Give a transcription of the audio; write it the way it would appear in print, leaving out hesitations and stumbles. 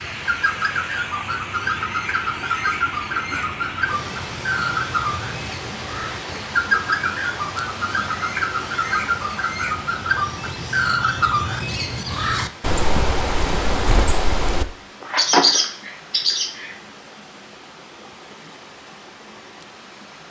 (no speech)